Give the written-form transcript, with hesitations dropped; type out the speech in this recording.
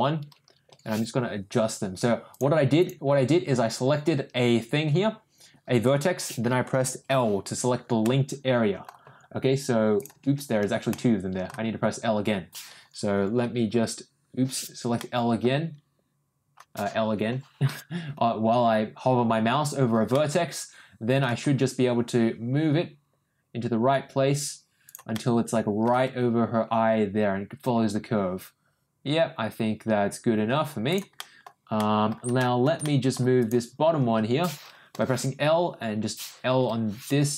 and I'm just going to adjust them. So what I did is I selected a thing here, a vertex, then I pressed L to select the linked area. Okay, so oops, there is actually 2 of them there. I need to press L again. So let me just select L again. While I hover my mouse over a vertex, then I should just be able to move it into the right place until it's like right over her eye there and it follows the curve. Yep, I think that's good enough for me. Now let me just move this bottom one here by pressing L and just L on this